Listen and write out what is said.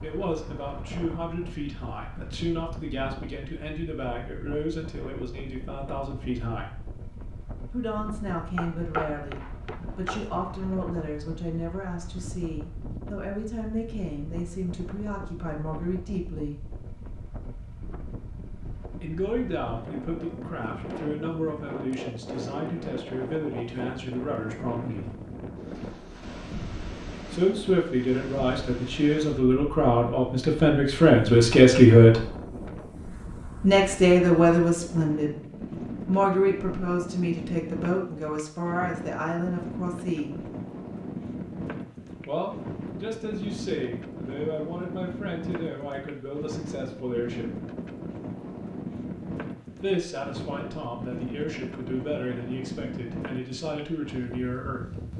It was about 200 feet high, and soon after the gas began to empty the bag, it rose until it was nearly 5,000 feet high. Prudence now came but rarely, but she often wrote letters which I never asked to see, though every time they came, they seemed to preoccupy Marguerite deeply. In going down, we put the craft through a number of evolutions designed to test her ability to answer the rudders promptly. So swiftly did it rise that the cheers of the little crowd of Mr. Fenwick's friends were scarcely heard. Next day the weather was splendid. Marguerite proposed to me to take the boat and go as far as the island of Croissy. Well, just as you say, though I wanted my friend to know I could build a successful airship. This satisfied Tom that the airship could do better than he expected, and he decided to return near Earth.